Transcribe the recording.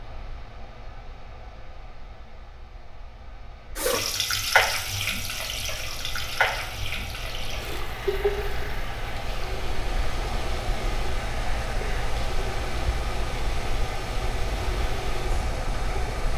(no speech)